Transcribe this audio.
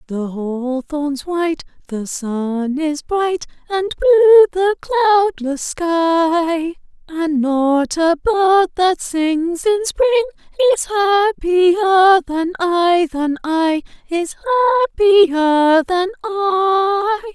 The hawthorn's white, the sun is bright, and blue the cloudless sky. And not a bird that sings in spring is happier than I, is happier than I.